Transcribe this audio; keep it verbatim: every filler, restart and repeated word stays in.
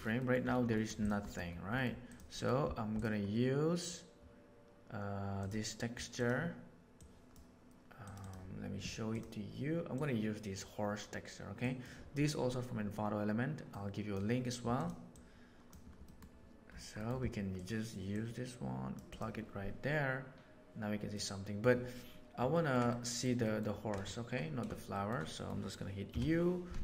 frame. Right now there is nothing, right? So I'm gonna use uh, this texture. Um, let me show it to you. I'm gonna use this horse texture. Okay, this also from Envato element. I'll give you a link as well. So we can just use this one, plug it right there. Now we can see something, but I wanna see the the horse, okay, not the flower. So I'm just gonna hit U.